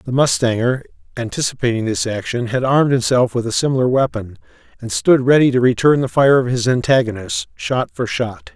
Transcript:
The mustanger, anticipating this action, had armed himself with a similar weapon, and stood ready to return the fire of his antagonist, shot for shot.